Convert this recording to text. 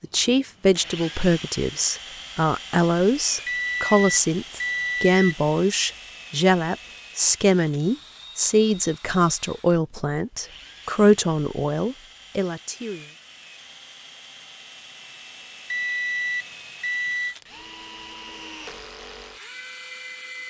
The chief vegetable purgatives are aloes, colocynth, gamboge, jalap, scammony, seeds of castor oil plant, croton oil, elaterium.